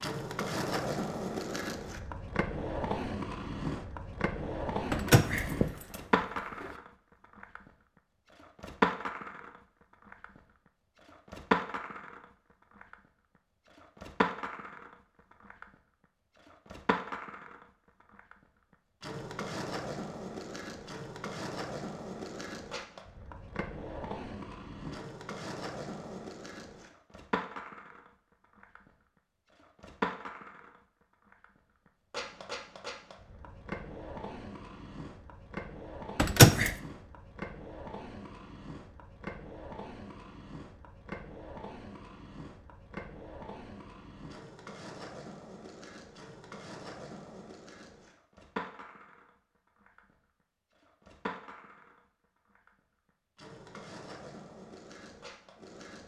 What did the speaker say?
(no speech)